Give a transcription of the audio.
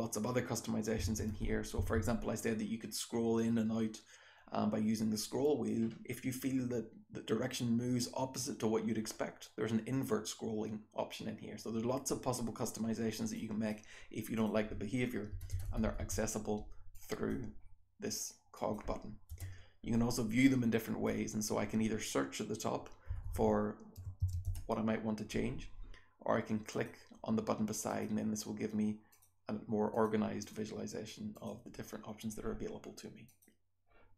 lots of other customizations in here. So for example, I said that you could scroll in and out by using the scroll wheel. If you feel that the direction moves opposite to what you'd expect, there's an invert scrolling option in here. So there's lots of possible customizations that you can make if you don't like the behavior, and they're accessible through this cog button. You can also view them in different ways, and so I can either search at the top for what I might want to change, or I can click on the button beside, and then this will give me a more organized visualization of the different options that are available to me.